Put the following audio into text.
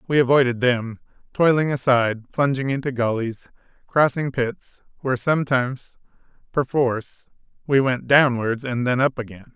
We avoided them, toiling aside, plunging into gullies, crossing pits, where sometimes, perforce, we went downwards and then up again.